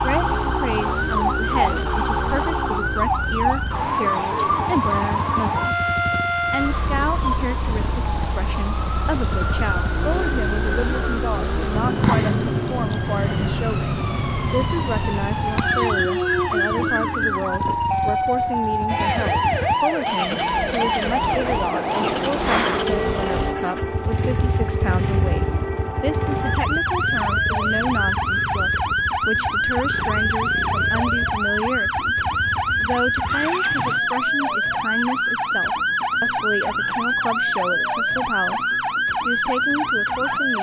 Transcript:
Red praise owns the head, which is perfect for the correct ear, carriage, and brown muzzle, and the scowl and characteristic expression of a good chow. Wellington is a good-looking dog, but not quite up to the form required in the show ring. This is recognized in Australia and other parts of the world where coursing meetings are held. Fullerton, who is a much bigger dog and 4 times definitive winner of the Cup, was 56 pounds in weight. This is the technical term for the no-nonsense look, which deters strangers from undue familiarity. Though to friends his expression is kindness itself. Successfully at the Kennel Club show at the Crystal Palace, he was taken to a coursing meeting